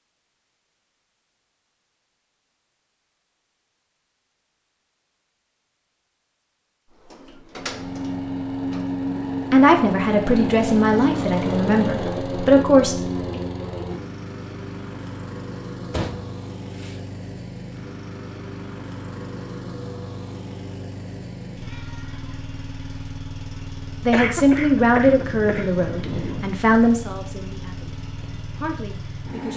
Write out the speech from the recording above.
And I've never had a pretty dress in my life that I can remember. But of course, they had simply rounded a curve in the road and found themselves in the avenue. Partly because